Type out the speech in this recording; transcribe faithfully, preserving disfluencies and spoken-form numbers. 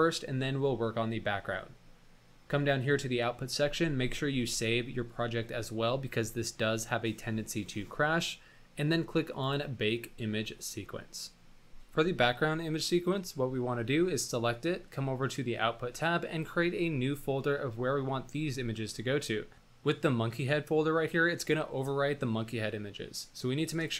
first, and then we'll work on the background. Come down here to the output section, make sure you save your project as well because this does have a tendency to crash, and then click on Bake Image Sequence. For the background image sequence, what we want to do is select it, come over to the Output tab, and create a new folder of where we want these images to go to. With the monkey head folder right here, it's going to overwrite the monkey head images. So we need to make sure